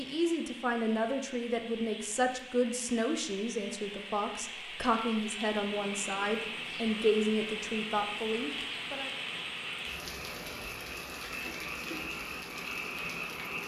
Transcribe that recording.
Easy to find another tree that would make such good snowshoes, answered the fox, cocking his head on one side and gazing at the tree thoughtfully.